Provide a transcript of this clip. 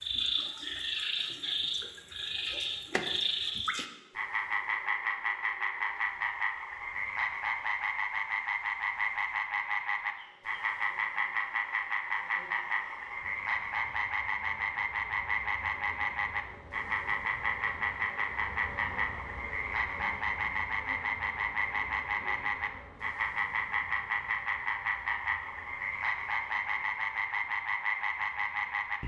(no speech)